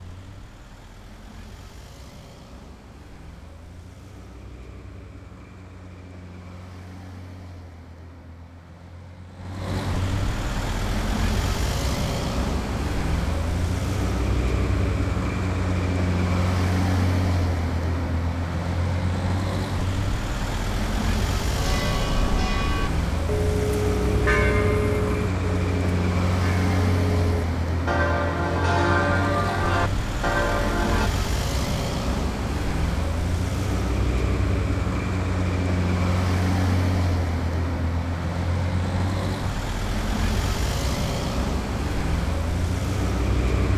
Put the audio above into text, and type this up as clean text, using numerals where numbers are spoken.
(no speech)